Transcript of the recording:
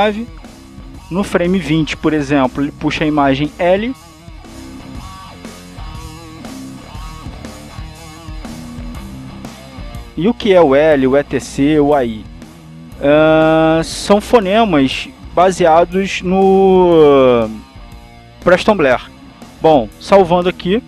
No frame 20, por exemplo, ele puxa a imagem L. E o que é o L, o ETC, o AI? São fonemas baseados no Preston Blair. Bom, salvando aqui.